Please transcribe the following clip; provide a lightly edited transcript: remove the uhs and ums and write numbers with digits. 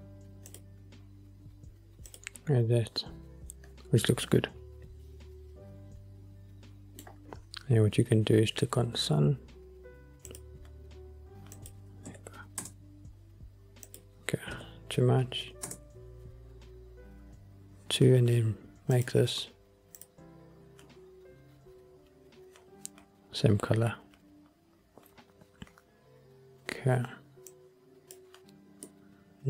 like that, which looks good. And what you can do is click on sun. Okay, too much. 2, and then make this same color. Okay.